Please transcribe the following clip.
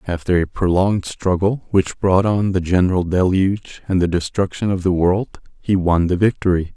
After a prolonged struggle, which brought on the general deluge and the destruction of the world, he won the victory.